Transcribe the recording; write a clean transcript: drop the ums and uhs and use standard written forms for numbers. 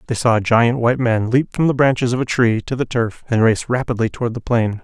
They saw a giant white man leap from the branches of a tree to the turf and race rapidly toward the plane.